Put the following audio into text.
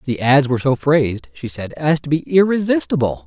The ads were so phrased, she said, as to be irresistible.